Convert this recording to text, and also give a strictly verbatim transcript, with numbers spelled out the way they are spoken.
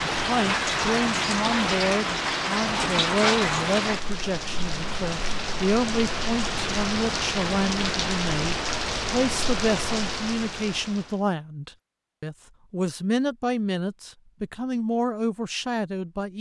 Flight trains from on board onto a low and level projection of the cliff, the only point on which a landing could be made, placed the vessel in communication with the land. With was minute by minute becoming more overshadowed by